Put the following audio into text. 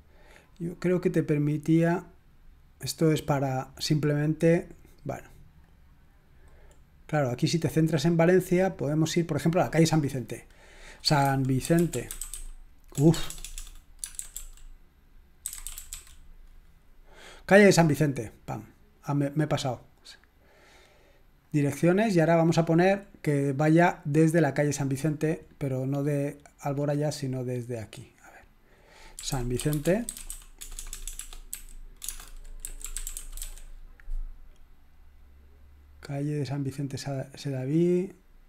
Yo creo que te permitía, esto es para simplemente, bueno, claro, aquí si te centras en Valencia, podemos ir, por ejemplo, a la calle San Vicente. San Vicente. Calle de San Vicente. Pam. Me he pasado. Direcciones, y ahora vamos a poner que vaya desde la calle San Vicente, pero no de Alboraya, sino desde aquí. A ver. San Vicente. Calle de San Vicente Sedaví.